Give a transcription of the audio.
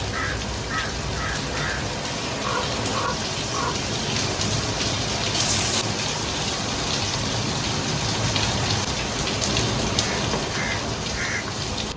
(no speech)